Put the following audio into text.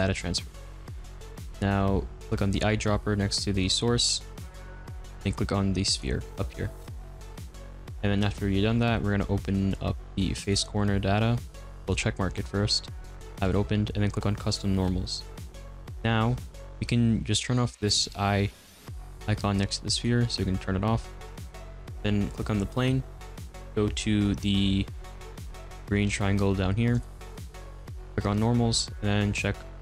data transfer. Now click on the eyedropper next to the source and click on the sphere up here. And then after you've done that, we're going to open up the face corner data. We'll check mark it first, have it opened, and then click on custom normals. Now we can just turn off this eye icon next to the sphere, so you can turn it off. Then click on the plane, go to the green triangle down here, click on normals, and then check